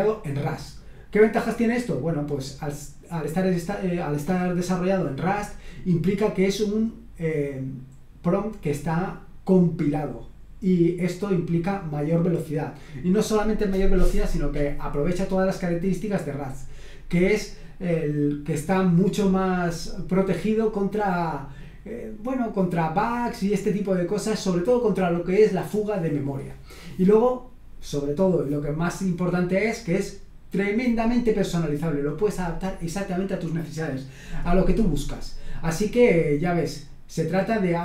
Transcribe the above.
en Rust. ¿Qué ventajas tiene esto? Bueno, pues al estar desarrollado en Rust implica que es un prompt que está compilado, y esto implica mayor velocidad, y no solamente mayor velocidad, sino que aprovecha todas las características de Rust, que es el que está mucho más protegido contra contra bugs y este tipo de cosas, sobre todo contra lo que es la fuga de memoria. Y luego, sobre todo, lo que más importante es que es tremendamente personalizable, lo puedes adaptar exactamente a tus necesidades, a lo que tú buscas. Así que ya ves, se trata de